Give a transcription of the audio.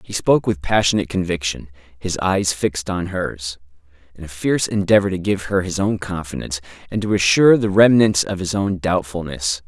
He spoke with passionate conviction, his eyes fixed on hers, in a fierce endeavor to give her his own confidence and to assure the remnants of his own doubtfulness.